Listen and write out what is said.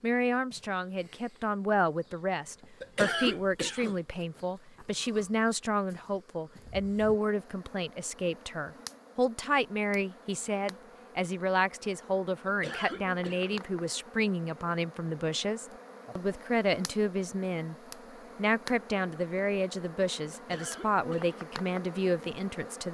Mary Armstrong had kept on well with the rest. Her feet were extremely painful, but she was now strong and hopeful, and no word of complaint escaped her. "Hold tight, Mary," he said, as he relaxed his hold of her and cut down a native who was springing upon him from the bushes. With Creta and 2 of his men, now crept down to the very edge of the bushes at a spot where they could command a view of the entrance to